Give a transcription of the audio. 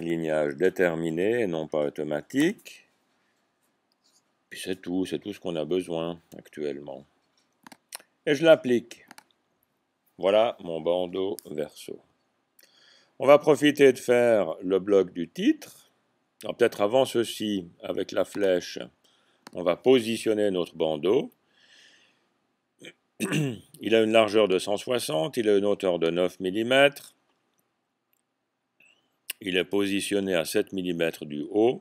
lignage déterminé et non pas automatique. Puis c'est tout ce qu'on a besoin actuellement. Et je l'applique. Voilà mon bandeau verso. On va profiter de faire le bloc du titre. Peut-être avant ceci, avec la flèche, on va positionner notre bandeau. Il a une largeur de 160, il a une hauteur de 9 mm. Il est positionné à 7 mm du haut.